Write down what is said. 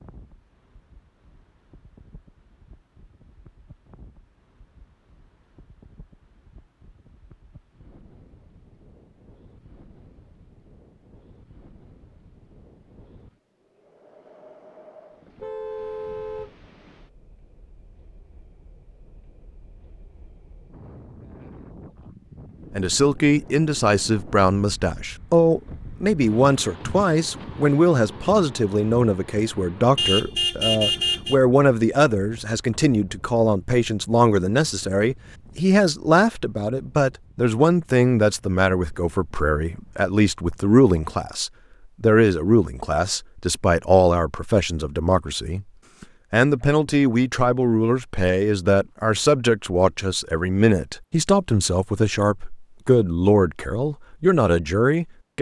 And a silky, indecisive brown mustache. Oh, maybe once or twice, when Will has positively known of a case where where one of the others has continued to call on patients longer than necessary, he has laughed about it, but there's one thing that's the matter with Gopher Prairie, at least with the ruling class. There is a ruling class, despite all our professions of democracy. And the penalty we tribal rulers pay is that our subjects watch us every minute. He stopped himself with a sharp, "Good Lord, Carol, you're not a jury.